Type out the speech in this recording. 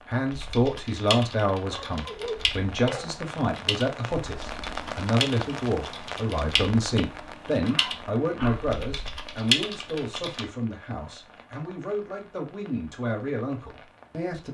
Hans thought his last hour was come, when just as the fight was at the hottest, another little dwarf arrived on the scene. Then I woke my brothers, and we all stole softly from the house, and we rode like the wind to our real uncle. They asked